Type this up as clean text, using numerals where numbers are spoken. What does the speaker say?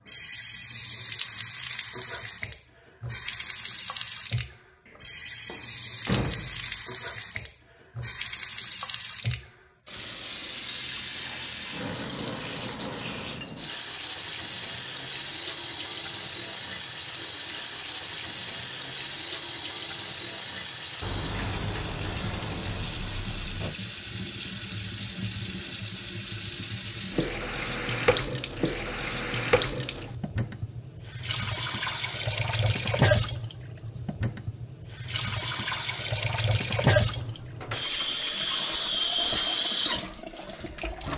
(no speech)